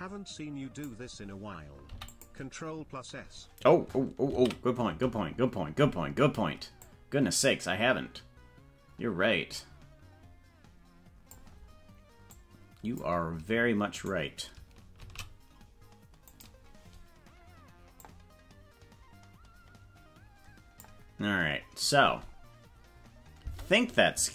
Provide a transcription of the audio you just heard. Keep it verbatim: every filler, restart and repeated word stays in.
Haven't seen you do this in a while. Control plus S. Oh, oh, oh, oh, good point, good point, good point, good point, good point. Goodness sakes, I haven't. You're right. You are very much right. Alright, so. I think that's